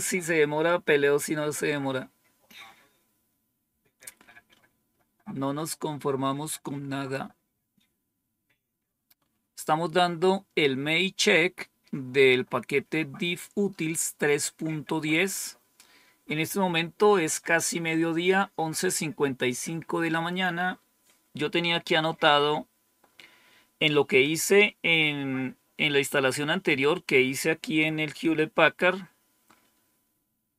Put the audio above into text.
si se demora, peleo si no se demora. No nos conformamos con nada. Estamos dando el May check del paquete diffutils 3.10. En este momento es casi mediodía, 11:55 de la mañana. Yo tenía aquí anotado en lo que hice en la instalación anterior que hice aquí en el Hewlett Packard.